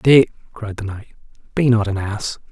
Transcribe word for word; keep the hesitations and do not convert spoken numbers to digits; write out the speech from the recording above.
"Dick," cried the knight, "be not an ass.